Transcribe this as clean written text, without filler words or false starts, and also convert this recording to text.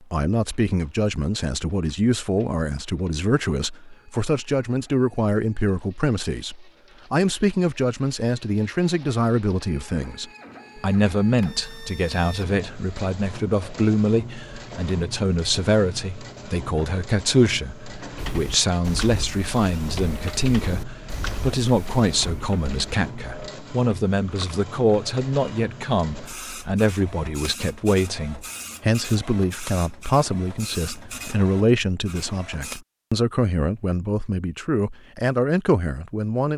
I am not speaking of judgments as to what is useful or as to what is virtuous, for such judgments do require empirical premises. I am speaking of judgments as to the intrinsic desirability of things. I never meant to get out of it, replied Nekhludoff gloomily, and in a tone of severity. They called her Katusha, which sounds less refined than Katinka, but is not quite so common as Katka. One of the members of the court had not yet come, and everybody was kept waiting. Hence his belief cannot possibly consist in a relation to this object. Are coherent when both may be true, and are incoherent when one